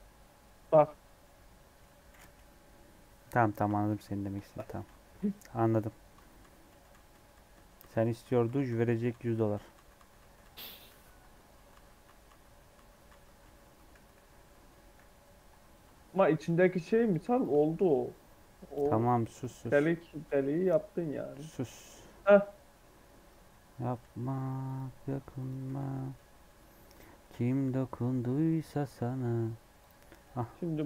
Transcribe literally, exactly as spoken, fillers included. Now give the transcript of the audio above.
Bak. Tamam tamam anladım senin demek istediğin. Tamam. Anladım. Sen istiyor duş verecek yüz dolar. Ama içindeki şey misal oldu o. o tamam sus sus. Delik, deliği yaptın yani. Sus. Heh. Yapma, dokunma. Kim dokunduysa sana. Ah. Şimdi